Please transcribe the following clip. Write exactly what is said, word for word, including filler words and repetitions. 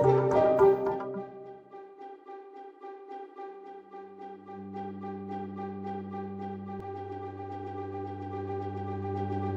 (no speech)